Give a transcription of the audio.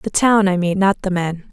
The town, I mean, not the men.